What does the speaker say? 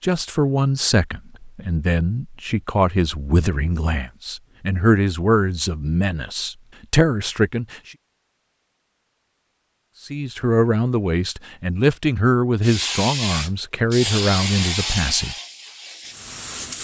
just for 1 second, and then she caught his withering glance and heard his words of menace. Terror-stricken, she seized her around the waist and, lifting her with his strong arms, carried her out into the passage.